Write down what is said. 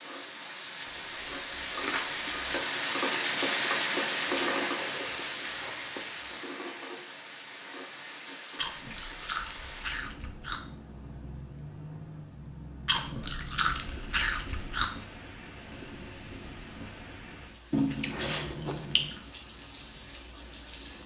(no speech)